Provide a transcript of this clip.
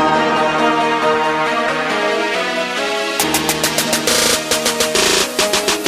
(no speech)